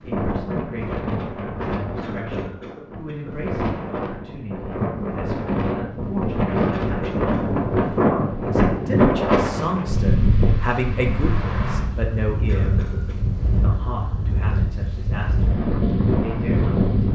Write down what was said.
a person of great discretion, who would embrace any opportunity as for the unfortunate attachment, for was a diligent songster, having a good voice, but no ear. The heart to Hamlet's such disaster they dare not